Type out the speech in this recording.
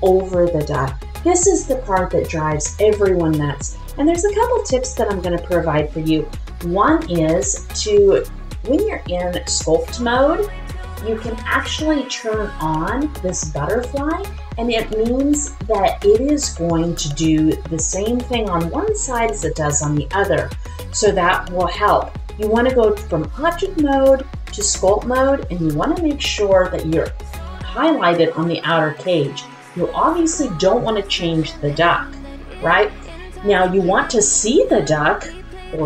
over the dot. This is the part that drives everyone nuts. And there's a couple tips that I'm going to provide for you. One is when you're in sculpt mode, you can actually turn on this butterfly, and it means that it is going to do the same thing on one side as it does on the other. So that will help. You want to go from object mode to sculpt mode, and you want to make sure that you're highlighted on the outer cage. You obviously don't want to change the duck, right? Now you want to see the duck